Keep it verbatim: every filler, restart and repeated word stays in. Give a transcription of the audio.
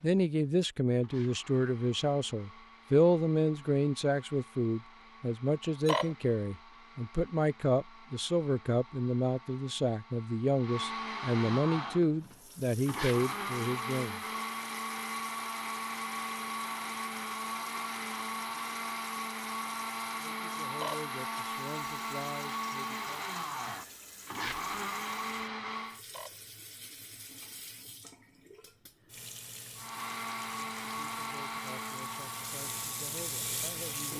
Then he gave this command to the steward of his household: "Fill the men's grain sacks with food, as much as they can carry, and put my cup, the silver cup, in the mouth of the sack of the youngest, and the money too that he paid for his grain."